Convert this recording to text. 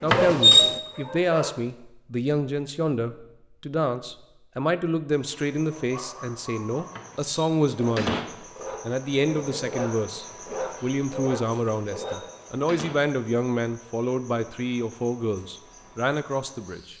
Now tell me, if they ask me, the young gents yonder, to dance, am I to look them straight in the face and say no? A song was demanded, and at the end of the second verse, William threw his arm around Esther. A noisy band of young men, followed by 3 or 4 girls, ran across the bridge.